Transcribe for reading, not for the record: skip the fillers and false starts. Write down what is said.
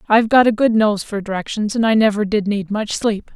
I've got a good nose for directions and I never did need much sleep.